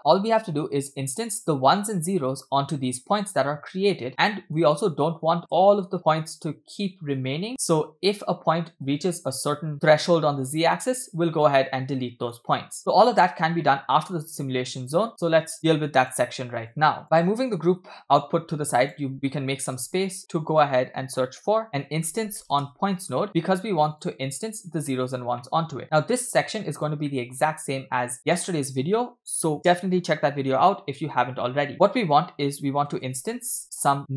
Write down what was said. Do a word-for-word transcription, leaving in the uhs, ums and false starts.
all we have to do is instance the ones and zeros onto these points that are created, and we also don't want all of the points to keep remaining. So if a point reaches a certain threshold on the z-axis, we'll go ahead and delete those points. So all of that can be done after the simulation zone. So let's deal with that section right now. By moving the group output to the side, you, we can make some space to go ahead and search for an instance on points node, because we want to instance the zeros and ones onto it. Now this section is going to be the exact same as yesterday's video, so definitely check that video out if you haven't already. What we want is we want to instance some